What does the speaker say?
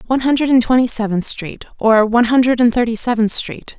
127th Street or 137th Street.